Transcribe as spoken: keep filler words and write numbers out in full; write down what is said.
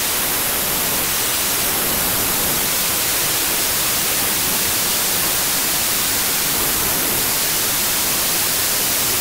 (no speech)